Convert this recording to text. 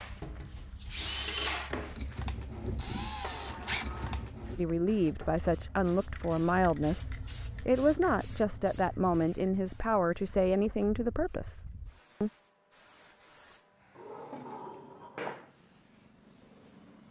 Relieved by such unlooked-for mildness, it was not just at that moment in his power to say anything to the purpose.